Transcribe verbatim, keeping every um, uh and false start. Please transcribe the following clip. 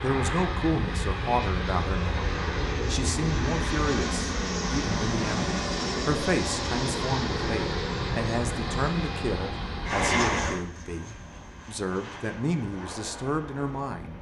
There was no coolness or hauteur about her now. She seemed more furious than even Indiana. Her face transformed with hate, and as determined to kill as he had appeared to be, observed that Mimi was disturbed in her mind